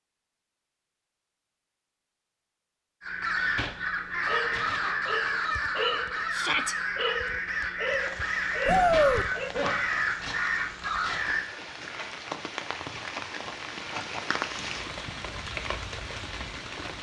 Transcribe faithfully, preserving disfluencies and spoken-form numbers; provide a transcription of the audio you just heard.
Shit!